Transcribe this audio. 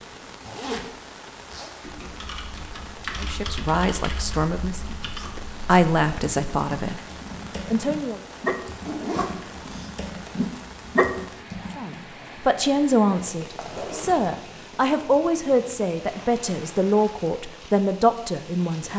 Ships rise like a storm of mosquitoes. I laughed as I thought of it. Antonio. But Cienzo answered, Sir, I have always heard say that better is the law court than the doctor in one's house.